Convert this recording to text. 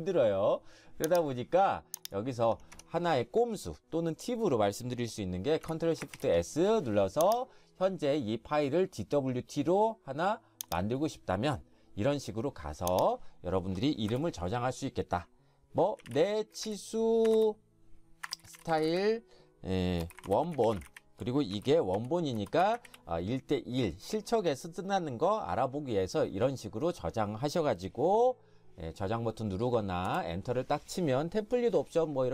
힘들어요. 그러다 보니까 여기서 하나의 꼼수 또는 팁으로 말씀드릴 수 있는 게 컨트롤 시프트 S 눌러서 현재 이 파일을 DWT로 하나 만들고 싶다면 이런 식으로 가서 여러분들이 이름을 저장할 수 있겠다. 뭐 내 치수 스타일 원본, 그리고 이게 원본이니까 1:1 실척에서 끝나는 거 알아보기 위해서 이런 식으로 저장하셔가지고 저장 버튼 누르거나 엔터를 딱 치면 템플릿 옵션 뭐 이런